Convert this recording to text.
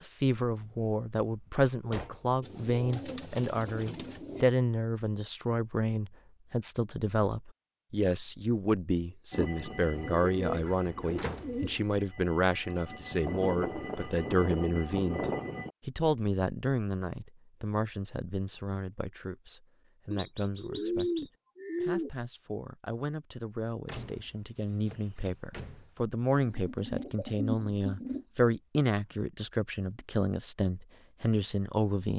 the fever of war that would presently clog vein and artery, deaden nerve, and destroy brain had still to develop. Yes, you would be, said Miss Berengaria ironically, and she might have been rash enough to say more, but that Durham intervened. He told me that during the night, the Martians had been surrounded by troops, and that guns were expected. 4:30, I went up to the railway station to get an evening paper, for the morning papers had contained only a very inaccurate description of the killing of Stent, Henderson, Ogilvie,